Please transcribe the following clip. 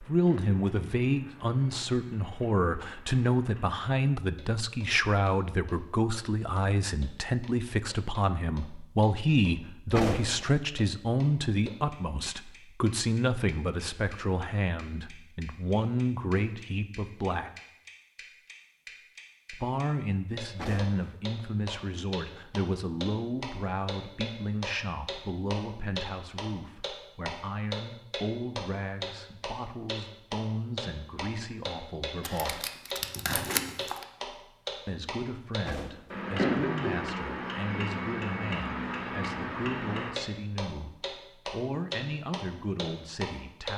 thrilled him with a vague, uncertain horror to know that behind the dusky shroud there were ghostly eyes intently fixed upon him, while he, though he stretched his own to the utmost, could see nothing but a spectral hand and one great heap of black. Far in this den of infamous resort there was a low-browed, beetling shop below a penthouse roof, where iron, old rags, bottles, bones, and greasy offal were bought. As good a friend, as good a master, and as good a man as the good old city knew, or any other good old city